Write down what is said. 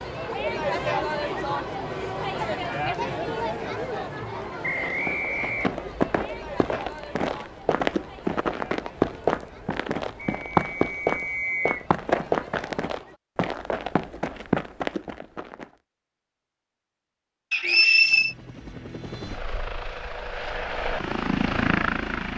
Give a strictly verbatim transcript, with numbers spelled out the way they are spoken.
(no speech)